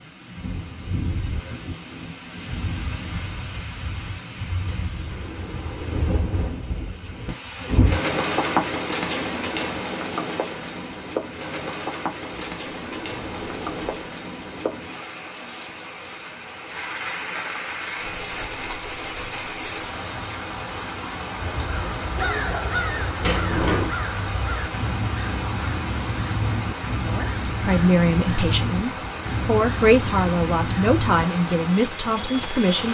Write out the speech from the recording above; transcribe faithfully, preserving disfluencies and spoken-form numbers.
cried Miriam impatiently, for Grace Harlowe lost no time in getting Miss Thompson's permission